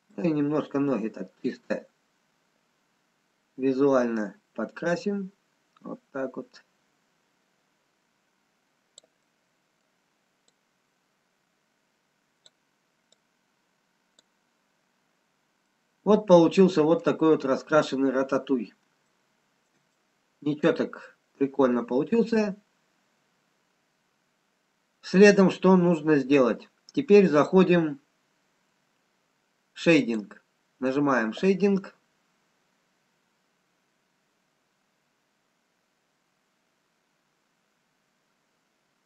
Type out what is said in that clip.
Ну и немножко ноги так чисто визуально подкрасим. Вот так вот. Вот получился вот такой вот раскрашенный рататуй. Ничего так прикольно получился. Следом что нужно сделать? Теперь заходим в шейдинг. Нажимаем шейдинг.